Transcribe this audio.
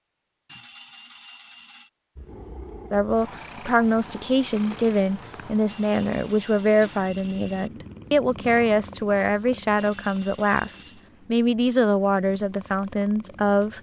Several prognostications given in this manner, which were verified in the event. It will carry us to where every shadow comes at last. Maybe these are the waters of the fountains of